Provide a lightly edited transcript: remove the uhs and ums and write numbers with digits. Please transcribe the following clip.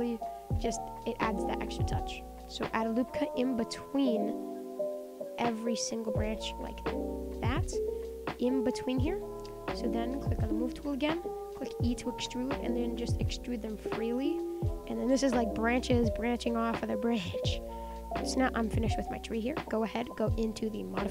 it adds that extra touch. So add a loop cut in between every single branch like that, in between here. So then click on the move tool again, click E to extrude, and then just extrude them freely. And then this is like branches branching off of the branch. So now I'm finished with my tree here. Go ahead, go into the modifier.